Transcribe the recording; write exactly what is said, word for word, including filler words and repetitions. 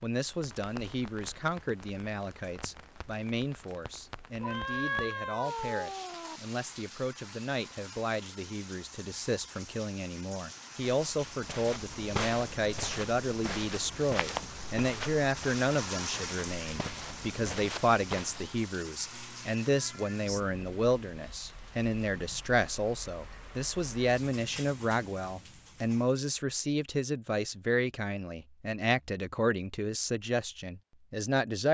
When this was done, the Hebrews conquered the Amalekites by main force, and indeed they had all perished, unless the approach of the night had obliged the Hebrews to desist from killing any more. He also foretold that the Amalekites should utterly be destroyed, and that hereafter none of them should remain, because they fought against the Hebrews, and this when they were in the wilderness, and in their distress also. This was the admonition of Raguel, and Moses received his advice very kindly, and acted according to his suggestion, as not desiring